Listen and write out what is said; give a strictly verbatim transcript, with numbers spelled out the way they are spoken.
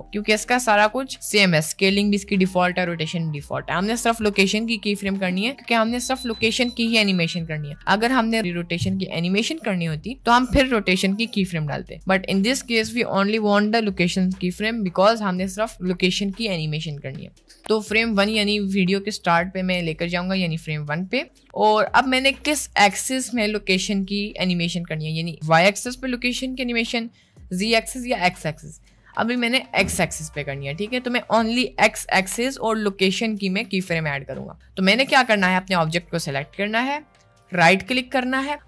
क्योंकि इसका सारा कुछ सेम है, स्केलिंग भी इसकी डिफॉल्ट है, रोटेशन डिफॉल्ट है। हमने सिर्फ लोकेशन की की फ्रेम करनी है क्योंकि हमने सिर्फ लोकेशन की ही एनिमेशन करनी है। अगर हमने रोटेशन की एनिमेशन करनी होती तो हम फिर रोटेशन की की फ्रेम डालते, but in this case we only want the location की फ्रेम बिकॉज हमने सिर्फ लोकेशन की एनिमेशन करनी है। तो फ्रेम वन यानी वीडियो के स्टार्ट पे मैं लेकर जाऊंगा यानी फ्रेम वन पे, और अब मैंने किस एक्सिस में लोकेशन की एनिमेशन करनी है, यानी वाई एक्सिस पे लोकेशन की एनिमेशन, जी एक्सिस या एक्स एक्सिस। अभी मैंने एक्स एक्सिस पे करनी है, ठीक है। तो मैं ओनली एक्स एक्सिस और लोकेशन की मैं की फ्रेम ऐड करूंगा। तो मैंने क्या करना है, अपने ऑब्जेक्ट को सिलेक्ट करना है, राइट क्लिक करना है